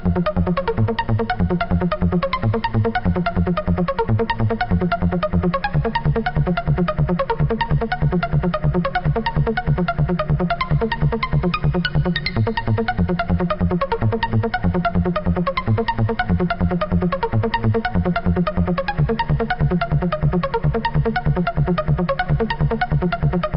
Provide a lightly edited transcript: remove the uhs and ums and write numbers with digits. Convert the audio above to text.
(no speech)